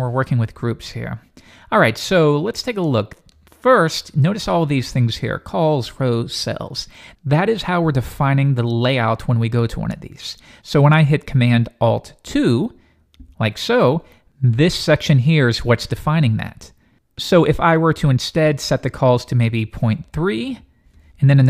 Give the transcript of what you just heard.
We're working with groups here. All right, so let's take a look. First, notice all of these things here, calls, rows, cells. That is how we're defining the layout when we go to one of these. So when I hit Command-Alt-2, like so, this section here is what's defining that. So if I were to instead set the calls to maybe 0.3, and then